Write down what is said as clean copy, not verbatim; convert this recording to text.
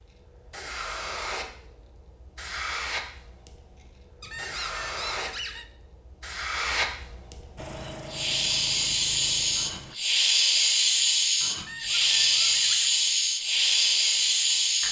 (no speech)